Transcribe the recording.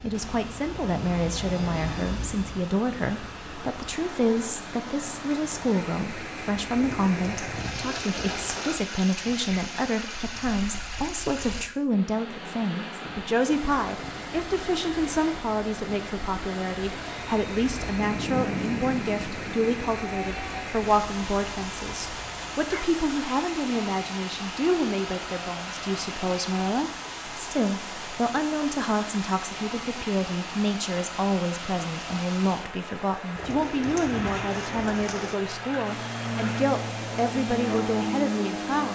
It is quite simple that Marius should admire her, since he adored her, but the truth is that this little schoolgirl, fresh from the convent, talked with exquisite penetration and uttered, at times, all sorts of true and delicate sayings. But Josie Pye, if deficient in some qualities that make for popularity, had at least a natural and inborn gift, duly cultivated, for walking board fences. What do people who haven't any imagination do when they break their bones, do you suppose, Marilla? Still, though unknown to hearts intoxicated with purity, nature is always present and will not be forgotten. She won't be you anymore by the time I'm able to go to school. And Gil, everybody will get ahead of me in class.